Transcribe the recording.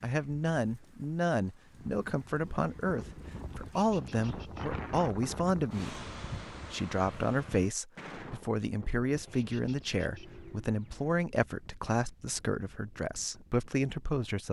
I have none, no comfort upon earth, for all of them were always fond of me." She dropped on her face before the imperious figure in the chair, with an imploring effort to clasp the skirt of her dress, swiftly interposed herself